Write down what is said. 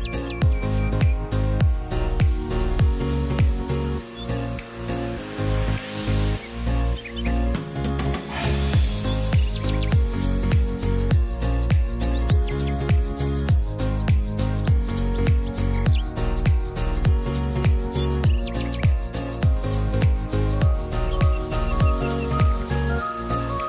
(no speech)